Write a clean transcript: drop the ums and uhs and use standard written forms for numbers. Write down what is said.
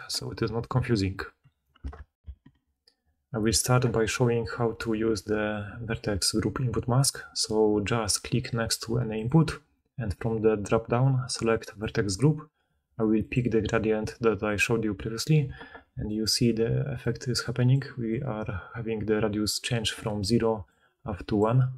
so it is not confusing. I will start by showing how to use the vertex group input mask. So just click next to any input and from the drop down select vertex group. I will pick the gradient that I showed you previously, and you see the effect is happening. We are having the radius change from 0 up to 1.